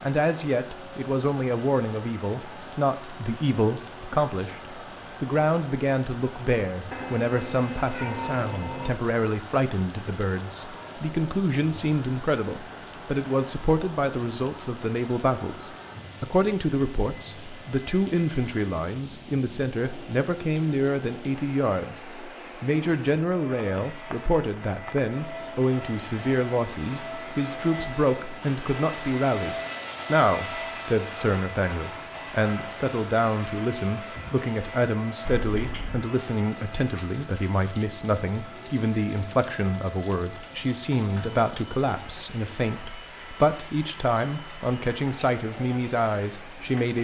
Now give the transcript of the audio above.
and as yet it was only a warning of evil, not the evil accomplished. The ground began to look bare whenever some passing sound temporarily frightened the birds. The conclusion seemed incredible, but it was supported by the results of the naval battles. According to the reports, the 2 infantry lines in the center never came nearer than 80 yards. Major General Reille reported that then, owing to severe losses, his troops broke and could not be rallied. "Now," said Sir Nathaniel, and settled down to listen, looking at Adams steadily and listening attentively that he might miss nothing, even the inflection of a word. She seemed about to collapse in a faint, but each time, on catching sight of Mimi's eyes, she made a